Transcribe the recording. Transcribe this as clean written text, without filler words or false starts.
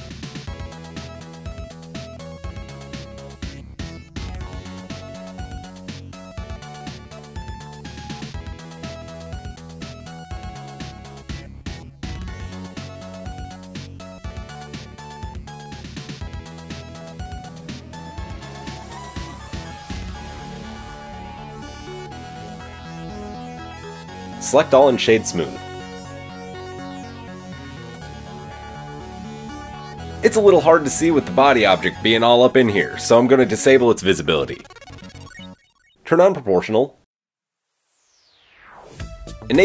Select all and shade smooth. It's a little hard to see with the body object being all up in here, so I'm going to disable its visibility. Turn on proportional.